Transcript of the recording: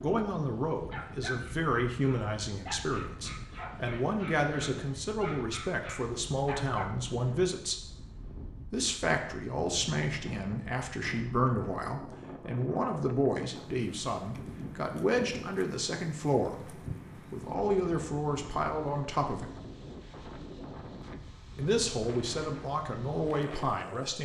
Going on the road is a very humanizing experience, and one gathers a considerable respect for the small towns one visits. This factory all smashed in after she burned a while, and one of the boys, Dave Sodden, got wedged under the second floor, with all the other floors piled on top of it. In this hole we set a block of Norway pine resting